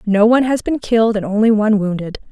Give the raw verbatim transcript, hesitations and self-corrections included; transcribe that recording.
No one has been killed and only one wounded.